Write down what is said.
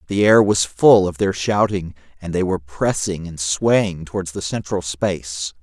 The air was full of their shouting, and they were pressing and swaying towards the central space.